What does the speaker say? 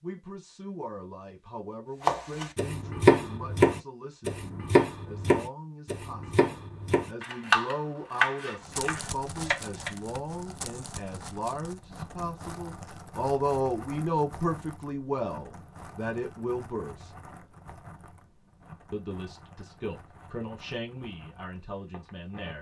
We pursue our life, however, with great interest and much solicitude, as long as possible, as we blow out a soap bubble as long and as large as possible, although we know perfectly well that it will burst. The list to skill. Colonel Shang Li, our intelligence man there,